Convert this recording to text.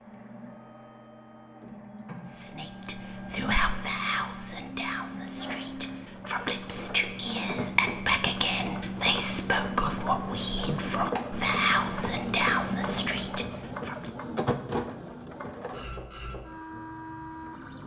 Snaked throughout the house and down the street, from lips to ears and back again, they spoke of what we hid from the house and down the street.